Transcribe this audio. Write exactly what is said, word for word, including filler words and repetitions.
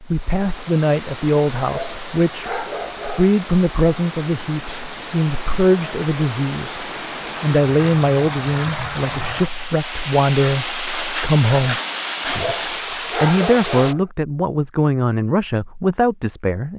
We passed the night at the old house, which, freed from the presence of the heaps, seemed purged of a disease, and I lay in my old room like a shipwrecked wanderer come home. And he therefore looked at what was going on in Russia without despair,